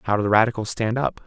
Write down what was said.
How do the radicals stand up?